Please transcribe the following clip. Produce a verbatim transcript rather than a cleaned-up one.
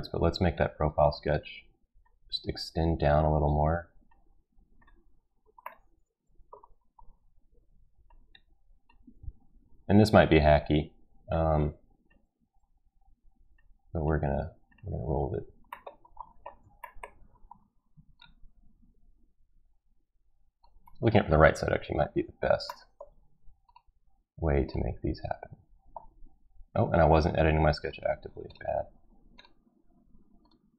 So let's make that profile sketch just extend down a little more. And this might be hacky, um, but we're gonna we're gonna roll with it. Looking at from the right side actually might be the best way to make these happen. Oh, and I wasn't editing my sketch actively. Bad.